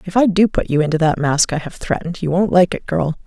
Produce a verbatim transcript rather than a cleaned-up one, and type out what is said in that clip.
If I do put you into that mask I have threatened, you won't like it, girl.